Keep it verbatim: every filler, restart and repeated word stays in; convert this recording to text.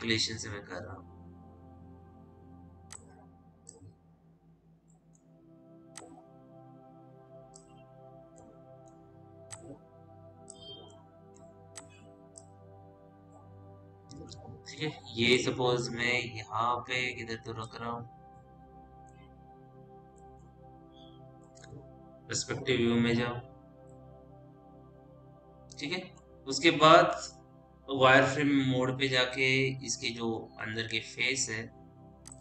Calculation से मैं कर रहा हूँ। ठीक है, ये सपोज मैं यहाँ पे किधर तो रख रहा हूँ, पर्सपेक्टिव व्यू में जाओ। ठीक है, उसके बाद वायर फ्रेम मोड पे जाके इसके जो अंदर के फेस है